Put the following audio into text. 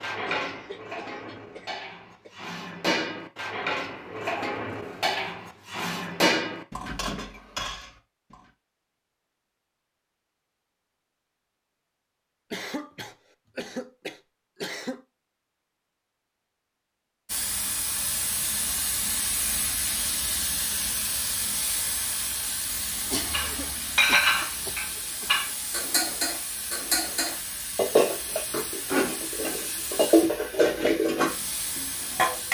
(no speech)